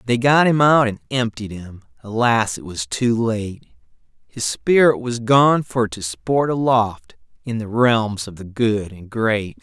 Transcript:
They got him out and emptied him. Alas, it was too late. His spirit was gone for to sport aloft in the realms of the good and great.